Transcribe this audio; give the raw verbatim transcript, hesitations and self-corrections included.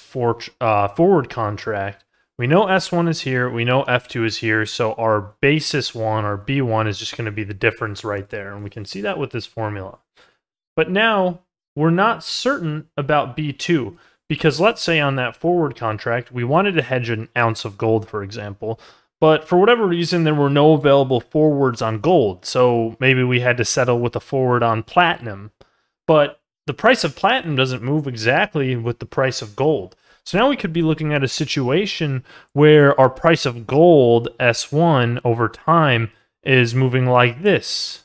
for, uh, forward contract. We know S one is here. We know F two is here. So our basis one, our B one, is just going to be the difference right there. And we can see that with this formula. But now we're not certain about B two, because let's say on that forward contract, we wanted to hedge an ounce of gold, for example. But for whatever reason, there were no available forwards on gold. So maybe we had to settle with a forward on platinum. But the price of platinum doesn't move exactly with the price of gold. So now we could be looking at a situation where our price of gold, S one, over time is moving like this.